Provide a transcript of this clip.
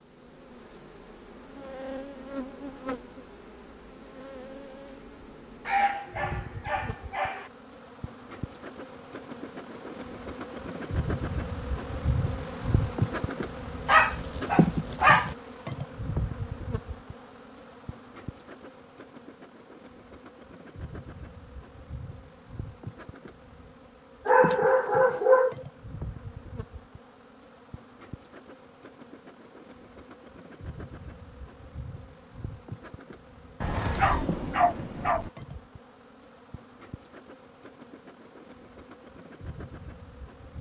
(no speech)